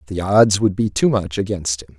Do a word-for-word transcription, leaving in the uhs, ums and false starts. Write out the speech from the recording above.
The odds would be too much against him.